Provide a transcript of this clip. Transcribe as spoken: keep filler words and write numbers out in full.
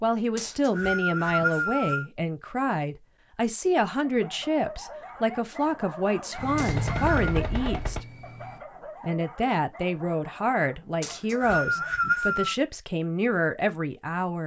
while he was still many a mile away, and cried, "I see a hundred ships, like a flock of white swans, far in the east." And at that they rowed hard, like heroes, but the ships came nearer every hour.